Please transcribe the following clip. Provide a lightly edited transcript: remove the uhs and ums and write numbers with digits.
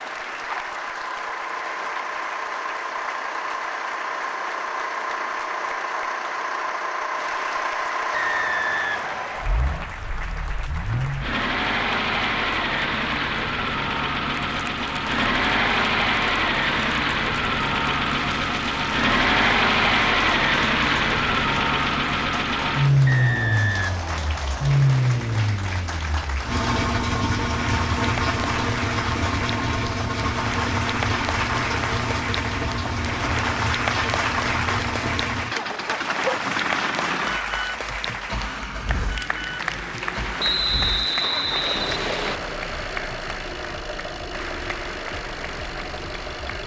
(no speech)